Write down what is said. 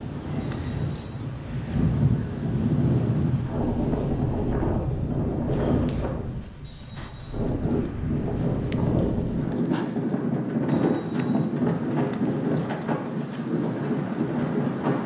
(no speech)